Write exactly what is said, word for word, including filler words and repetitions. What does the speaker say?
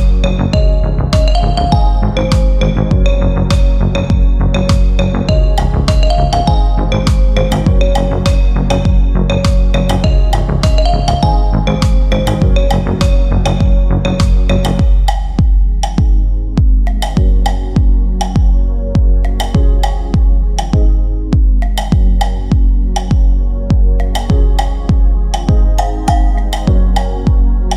(no speech)